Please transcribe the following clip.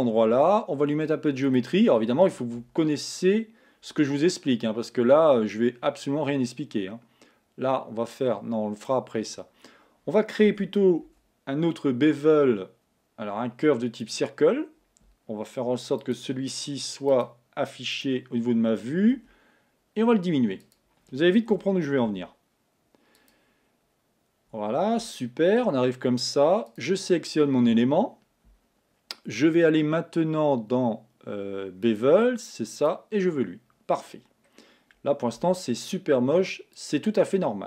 endroit-là, on va lui mettre un peu de géométrie. Alors évidemment, il faut que vous connaissiez ce que je vous explique, hein, parce que là, je vais absolument rien expliquer. Hein. Là, on va faire... Non, on le fera après ça. On va créer plutôt un autre bevel, alors un curve de type circle. On va faire en sorte que celui-ci soit affiché au niveau de ma vue. Et on va le diminuer. Vous allez vite comprendre où je vais en venir. Voilà, super, on arrive comme ça. Je sélectionne mon élément. Je vais aller maintenant dans Bevel, c'est ça, et je veux lui. Parfait. Là, pour l'instant, c'est super moche, c'est tout à fait normal.